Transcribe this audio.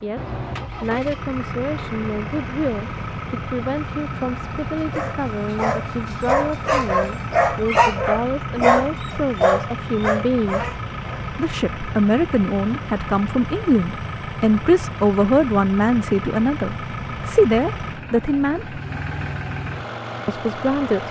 Yet, neither commiseration nor goodwill could prevent him from speedily discovering that his brother Cameron was the dullest and most perverse of human beings. The ship, American-owned, had come from England, and Chris overheard one man say to another, "See there, the thin man?" This was granted.